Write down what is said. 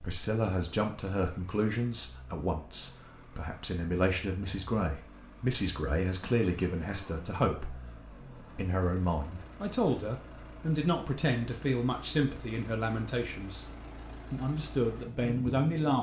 Priscilla has jumped to her conclusions at once, perhaps in emulation of Mrs. Gray. Mrs. Gray has clearly given Hester to hope in her own mind. I told her, and did not pretend to feel much sympathy in her lamentations, and understood that Ben was only laughing